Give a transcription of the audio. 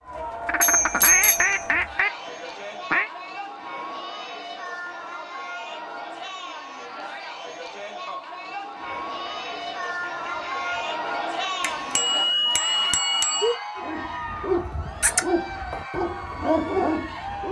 (no speech)